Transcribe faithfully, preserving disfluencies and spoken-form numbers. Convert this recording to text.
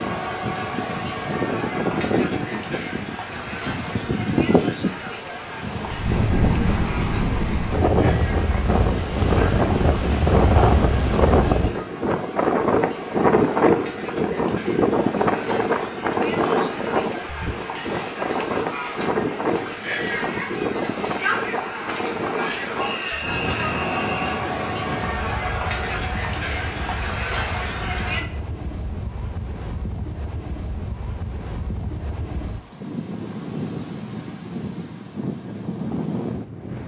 (no speech)